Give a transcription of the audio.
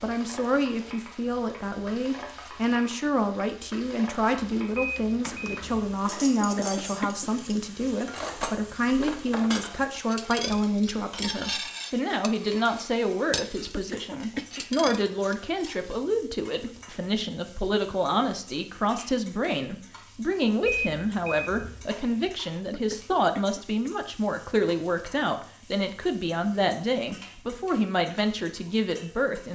but I'm sorry if you feel it that way, and I'm sure I'll write to you and try to do little things for the children often now that I shall have something to do with." But her kindly feeling was cut short by Ellen interrupting her. But now he did not say a word of his position, nor did Lord Cantrip allude to it. The definition of political honesty crossed his brain, bringing with him, however, a conviction that his thought must be much more clearly worked out than it could be on that day, before he might venture to give it birth in